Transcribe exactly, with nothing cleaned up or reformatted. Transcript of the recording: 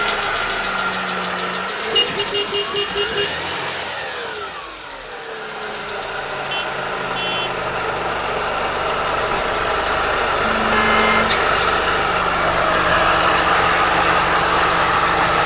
(no speech)